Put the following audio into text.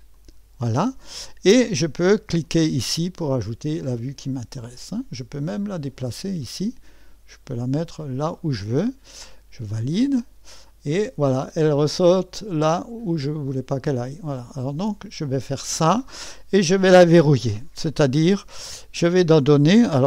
Voilà, et je peux cliquer ici pour ajouter la vue qui m'intéresse. Je peux même la déplacer ici, je peux la mettre là où je veux, je valide, et voilà, elle ressorte là où je ne voulais pas qu'elle aille. Voilà. Alors donc, je vais faire ça, et je vais la verrouiller, c'est-à-dire, je vais dans Données, alors